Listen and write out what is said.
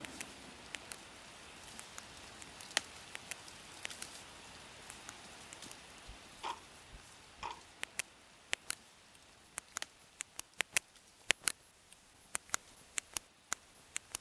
(no speech)